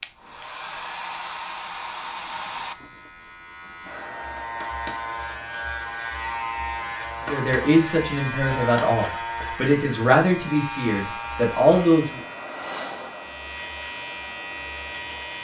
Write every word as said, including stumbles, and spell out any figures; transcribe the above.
There is such an imperative at all, but it is rather to be feared that all those